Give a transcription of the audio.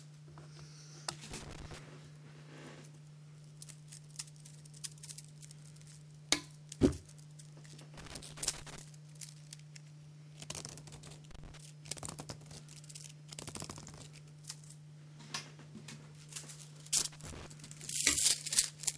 (no speech)